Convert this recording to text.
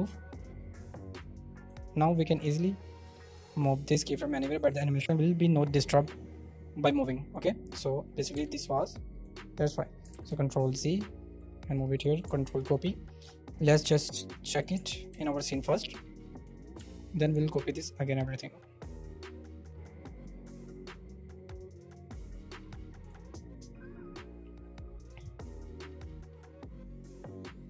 Now we can easily move this key from anywhere, but the animation will be not disturbed by moving. Okay, so basically this was, that's why. So Control C and move it here, Control copy. Let's just check it in our scene first, then we'll copy this again, everything.